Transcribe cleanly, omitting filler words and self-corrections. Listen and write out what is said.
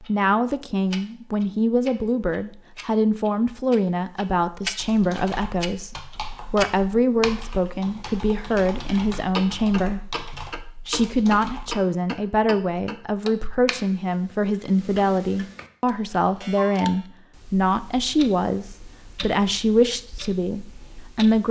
Now the king, when he was a bluebird, had informed Florina about this chamber of echoes, where every word spoken could be heard in his own chamber. She could not have chosen a better way of reproaching him for his infidelity. Saw herself therein, not as she was, but as she wished to be, and the